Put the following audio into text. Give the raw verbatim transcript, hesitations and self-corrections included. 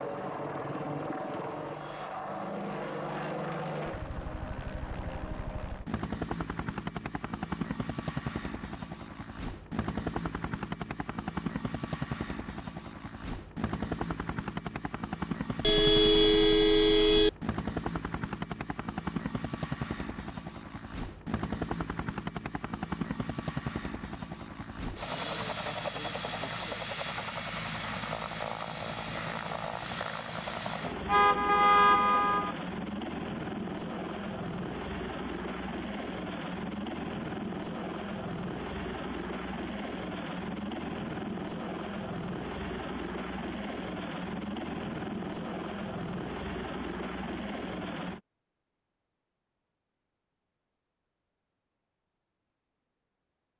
(no speech)